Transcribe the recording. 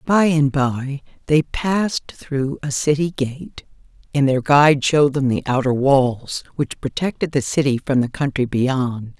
By and by, they passed through a city gate, and their guide showed them the outer walls, which protected the city from the country beyond.